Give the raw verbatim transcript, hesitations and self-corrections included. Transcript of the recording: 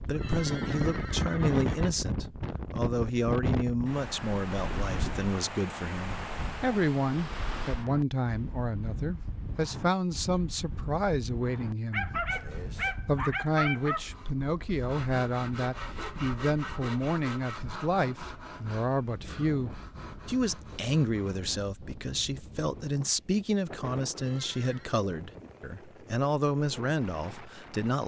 but at present he looked charmingly innocent, although he already knew much more about life than was good for him. Everyone, at one time or another, has found some surprise awaiting him, of the kind which Pinocchio had on that eventful morning of his life. There are but few. She was angry with herself because she felt that in speaking of Coniston she had colored her, and although Miss Randolph did not